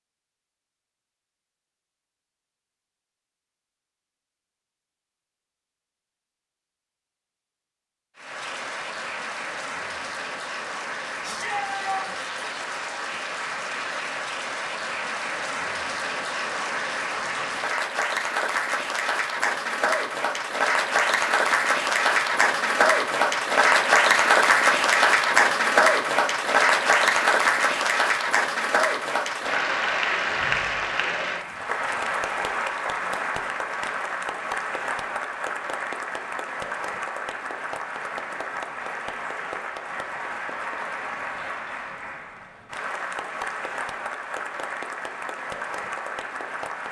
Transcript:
(no speech)